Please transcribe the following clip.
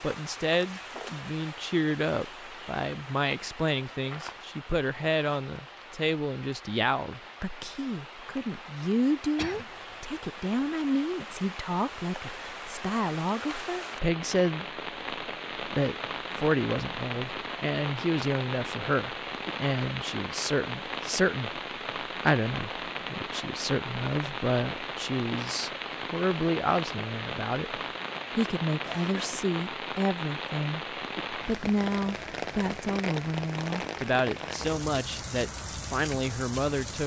but instead of being cheered up by my explaining things, she put her head on the table and just yowled. But Key, couldn't you do it? Take it down, I mean, as he talked like a stylographer. Peg said that 40 wasn't old, and he was young enough for her, and she was certain, I don't know what she was certain of, but she was horribly obstinate about it. He could make others see everything, but now, that's all over now. About it so much that finally her mother took